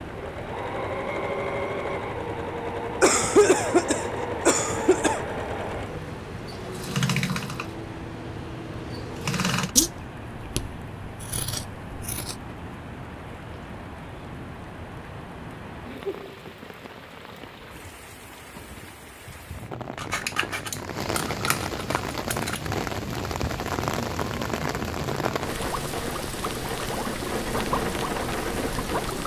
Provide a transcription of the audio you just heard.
(no speech)